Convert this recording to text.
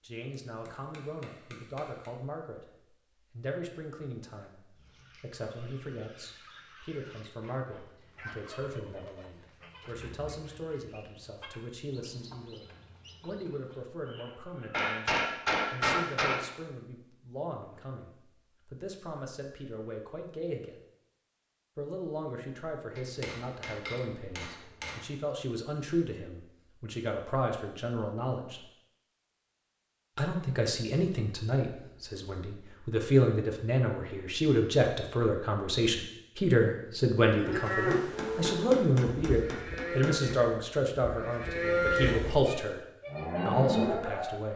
Jane is now a common grown-up with a daughter called Margaret, and every spring cleaning time, except when he forgets, Peter comes for Margaret and takes her to the Neverland, where she tells him stories about himself to which he listens eagerly. Wendy would have preferred a more permanent arrangement, and assumed that her spring would be long in coming, but this promise set Peter away quite gay again. For a little longer she tried for his sake not to have growing pains, and she felt she was untrue to him when she got a prize for general knowledge. "I don't think I see anything tonight," says Wendy, with a feeling that if Nana were here she would object to further conversation. "Peter," said Wendy the comforter, "I should love you in the theater." And Mrs. Darling stretched out her arms to him, but he repulsed her, and also had passed away.